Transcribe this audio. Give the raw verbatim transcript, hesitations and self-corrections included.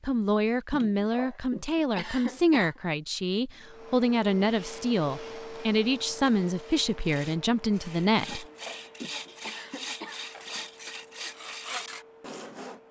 "Come lawyer, come miller, come tailor, come singer," cried she, holding out a net of steel; and at each summons a fish appeared and jumped into the net.